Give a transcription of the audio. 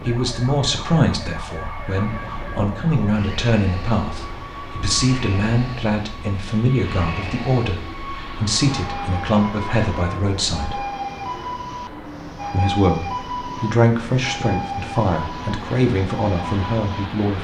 He was the more surprised, therefore, when, on coming round a turn in the path, he perceived a man clad in familiar garb of the order, and seated in a clump of heather by the roadside. In his woe, he drank fresh strength and fire, and craving for honour from her who glorified